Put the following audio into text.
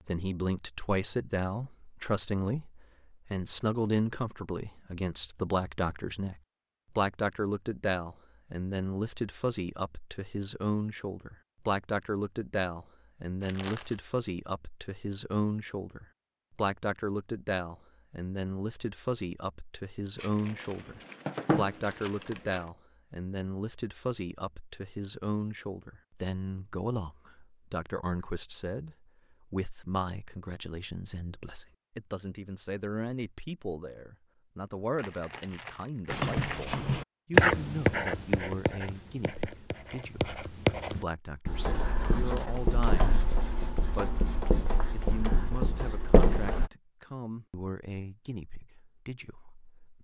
Then he blinked twice at Dal, trustingly, and snuggled in comfortably against the Black Doctor's neck. Black Doctor looked at Dal, and then lifted Fuzzy up to his own shoulder. Black Doctor looked at Dal, and then lifted Fuzzy up to his own shoulder. Black Doctor looked at Dal, and then lifted Fuzzy up to his own shoulder. Black Doctor looked at Dal, and then lifted Fuzzy up to his own shoulder. "Then go along," Dr. Arnquist said, "with my congratulations and blessing." It doesn't even say there are any people there. Not the word about any kind of life form. "You didn't know that you were a guinea pig, did you?" The Black Doctor said. "You're all dying, but if you must have a contract to come..." "You were a guinea pig, did you?"